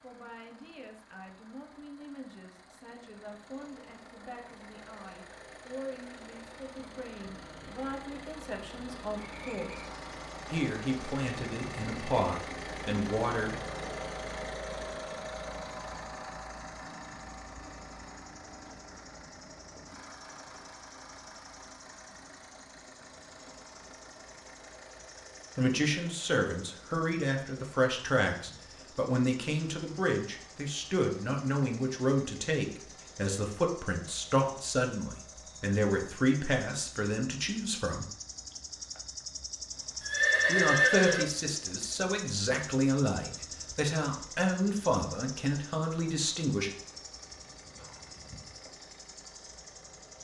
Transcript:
For by ideas I do not mean images such as are formed at the back of the eye or in the aesthetic brain, but the conceptions of thought. Here he planted it in a pot and watered. The magician's servants hurried after the fresh tracks, but when they came to the bridge, they stood not knowing which road to take, as the footprints stopped suddenly, and there were 3 paths for them to choose from. We are 30 sisters so exactly alike that our own father can hardly distinguish